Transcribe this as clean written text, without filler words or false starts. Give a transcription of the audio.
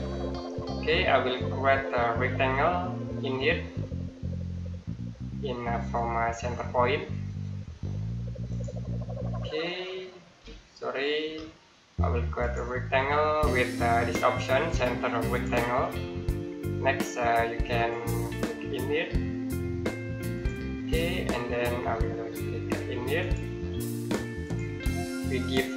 Okay, I will create a rectangle in here from my center point. Okay, sorry, I will create a rectangle with this option, center of rectangle. Next, you can click in here. Okay, and then I will click in here. We give